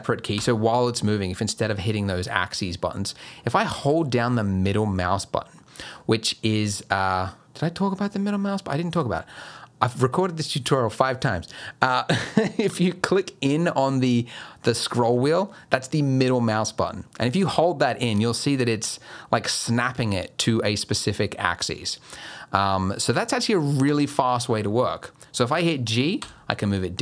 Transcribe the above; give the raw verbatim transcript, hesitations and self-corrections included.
separate key. So while it's moving, if instead of hitting those axes buttons, if I hold down the middle mouse button, which is, uh, did I talk about the middle mouse? I didn't talk about it. I've recorded this tutorial five times. Uh, if you click in on the, the scroll wheel, that's the middle mouse button. And if you hold that in, you'll see that it's like snapping it to a specific axis. Um, so that's actually a really fast way to work. So if I hit G, I can move it